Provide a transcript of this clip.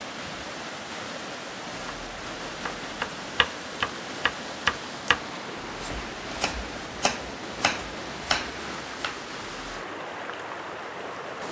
(no speech)